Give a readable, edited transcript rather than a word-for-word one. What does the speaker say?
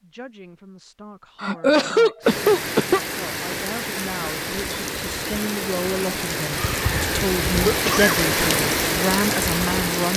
Judging from the stark horror of the next I doubt it now if Rich would sustain the role allotted him. Told me deadly things, ran as a man runs